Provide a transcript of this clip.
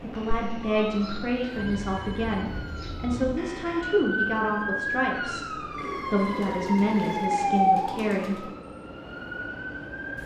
But the lad begged and prayed for his help again, and so this time too he got off with stripes, though he got as many as his skin would carry.